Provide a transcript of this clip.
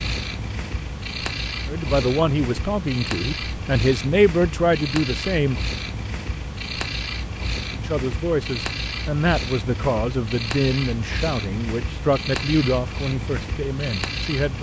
by the one he was talking to, and his neighbor tried to do the same, each other's voices, and that was the cause of the din and shouting which struck Nekhludoff when he first came in. He had